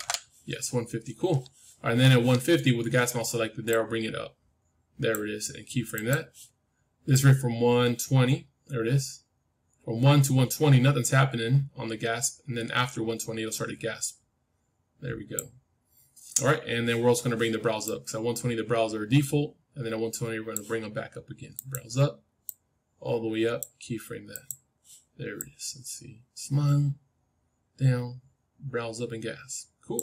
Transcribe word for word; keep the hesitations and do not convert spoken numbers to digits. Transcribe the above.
Yes, one fifty. Cool. All right, and then at one fifty, with the gas model selected there, I'll bring it up. There it is, and keyframe that. This went from one twenty. There it is. From one to one twenty, nothing's happening on the gasp, and then after one twenty, it'll start to gasp. There we go. All right, and then we're also going to bring the browse up. So at one twenty, the browse are default, and then at one twenty, we're going to bring them back up again. Browse up, all the way up, keyframe that. There it is. Let's see. Smile, down, browse up, and gasp.